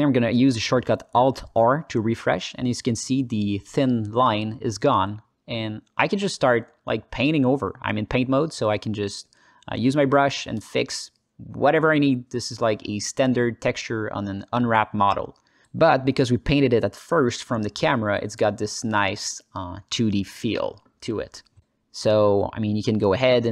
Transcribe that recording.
I'm going to use the shortcut Alt-R to refresh, and as you can see, the thin line is gone. And I can just start like painting over. I'm in paint mode, so I can just use my brush and fix whatever I need. This is like a standard texture on an unwrapped model. But because we painted it at first from the camera, it's got this nice 2D feel to it. So, I mean, you can go ahead